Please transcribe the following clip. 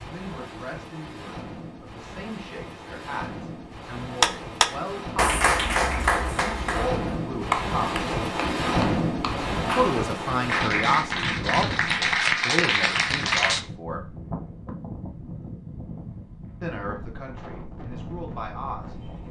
Women were dressed in of the same shape as their hats and wore well-topped gold and blue at the top. The photo was a fine curiosity to all of them. They had never seen a dog before. Center of the country and is ruled by Oz.